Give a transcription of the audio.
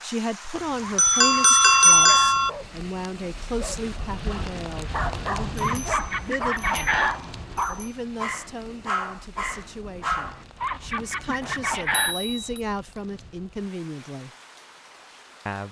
She had put on her plainest dress and wound a closely patterned veil over her least vivid hair. But even thus toned down to the situation, she was conscious of blazing out from it inconveniently. Have